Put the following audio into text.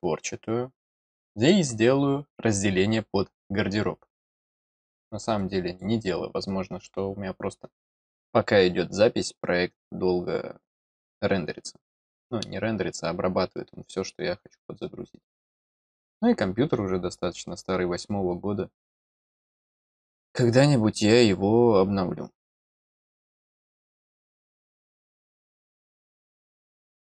узорчатую, где и сделаю разделение под гардероб. На самом деле не делаю. Возможно, что у меня просто пока идет запись, проект долго рендерится. Ну, не рендерится, а обрабатывает он все, что я хочу подзагрузить. Ну и компьютер уже достаточно старый, 8-го года. Когда-нибудь я его обновлю.